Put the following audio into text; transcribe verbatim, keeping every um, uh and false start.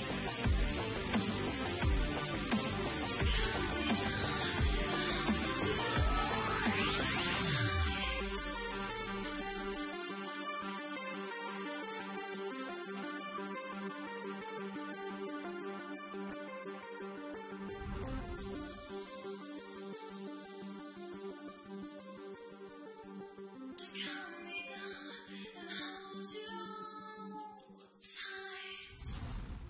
To calm me down and hold you tight.